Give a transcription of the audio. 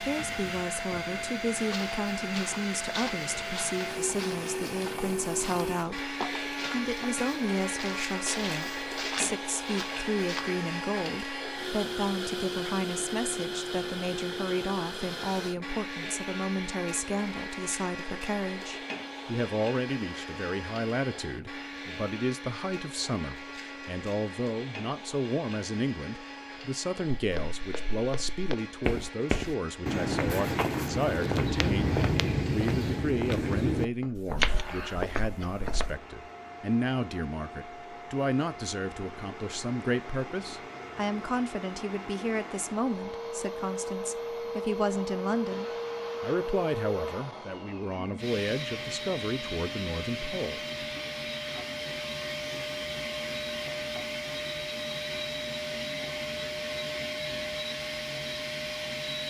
Thisby was, however, too busy in recounting his news to others to perceive the signals the old princess held out, and it was only as her chasseur, 6 feet 3 of green and gold, bent down to give her highness message that the major hurried off in all the importance of a momentary scandal to the side of her carriage. We have already reached a very high latitude, but it is the height of summer, and although not so warm as in England, the southern gales which blow us speedily towards those shores which I so ardently desire to attain breathe a degree of renovating warmth which I had not expected. And now, dear Margaret, do I not deserve to accomplish some great purpose? I am confident he would be here at this moment, said Constance, if he wasn't in London. I replied, however, that we were on a voyage of discovery toward the Northern Pole.